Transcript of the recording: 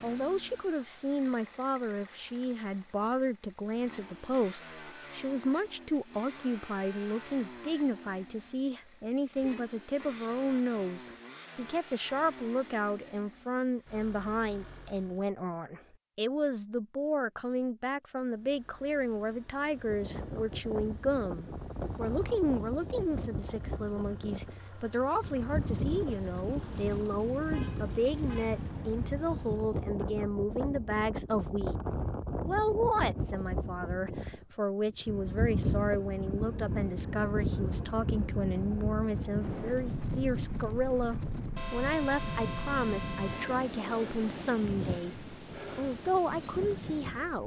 Although she could have seen my father if she had bothered to glance at the post, she was much too occupied looking dignified to see anything but the tip of her own nose. He kept a sharp lookout in front and behind, and went on. It was the boar coming back from the big clearing where the tigers were chewing gum. We're looking, said the 6 little monkeys, but they're awfully hard to see, you know. They lowered a big net into the hold and began moving the bags of wheat. Well, what? Said my father, for which he was very sorry when he looked up and discovered he was talking to an enormous and very fierce gorilla. When I left, I promised I'd try to help him someday, although I couldn't see how.